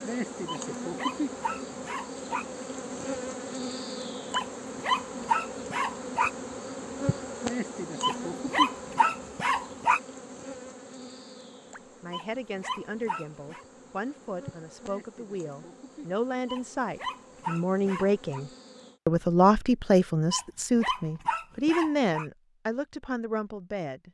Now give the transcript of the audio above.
Resti da se pokupi. My head against the under gimbal, 1 foot on a spoke of the wheel, no land in sight, and morning breaking, with a lofty playfulness that soothed me. But even then, I looked upon the rumpled bed,